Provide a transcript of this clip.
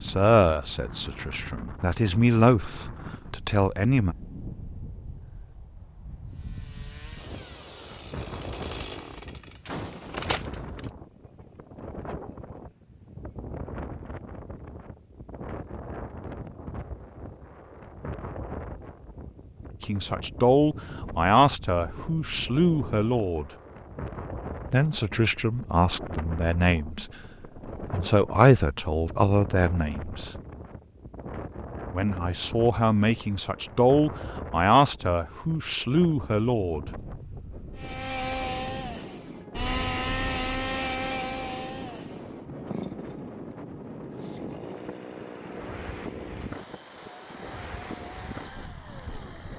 Sir, said Sir Tristram, that is me loath to tell any man. Such dole, I asked her who slew her lord. Then Sir Tristram asked them their names, and so either told other their names. When I saw her making such dole, I asked her who slew her lord.